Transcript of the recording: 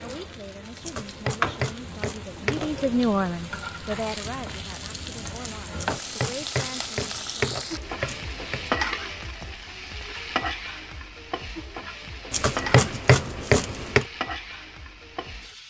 A week later, Mr. Winslow was showing his doggies the beauties of New Orleans, where they had arrived without accident or loss. The great grandchildren of